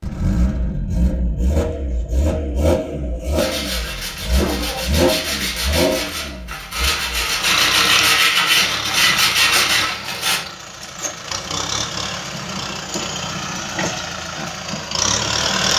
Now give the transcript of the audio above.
(no speech)